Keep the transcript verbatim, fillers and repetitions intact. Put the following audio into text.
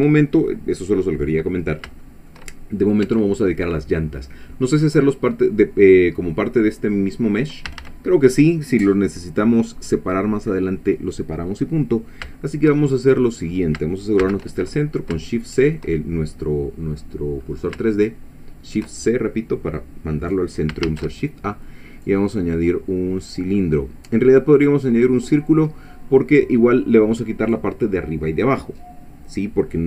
De momento, eso solo se lo quería comentar. De momento nos vamos a dedicar a las llantas. No sé si hacerlos parte de, eh, como parte de este mismo mesh. Creo que sí. Si lo necesitamos separar más adelante, lo separamos y punto. Así que vamos a hacer lo siguiente. Vamos a asegurarnos que esté al centro con Shift C, el, nuestro, nuestro cursor tres D. Shift C, repito, para mandarlo al centro. Vamos a hacer Shift A y vamos a añadir un cilindro. En realidad podríamos añadir un círculo porque igual le vamos a quitar la parte de arriba y de abajo. Sí, porque